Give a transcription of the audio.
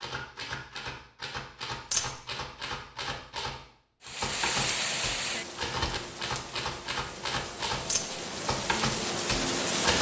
(no speech)